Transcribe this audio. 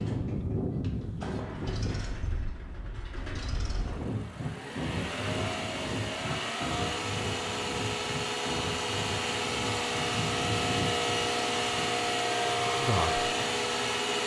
God.